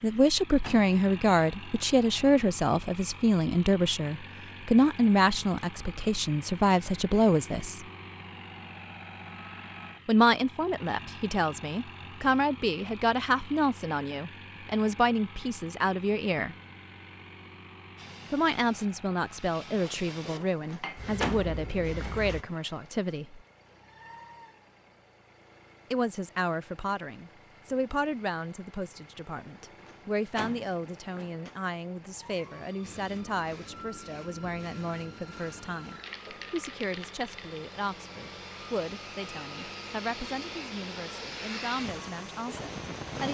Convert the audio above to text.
The wish of procuring her regard, which she had assured herself of his feeling in Derbyshire, could not in rational expectation survive such a blow as this. When my informant left, he tells me, Comrade B had got a half-Nelson on you, and was biting pieces out of your ear. But my absence will not spell irretrievable ruin, as it would at a period of greater commercial activity. It was his hour for pottering, so he pottered round to the postage department, where he found the old Etonian eyeing with disfavour a new satin tie which Bristow was wearing that morning for the first time. Who secured his chest blue at Oxford, would, they tell me, have represented his university in the dominoes match also, had he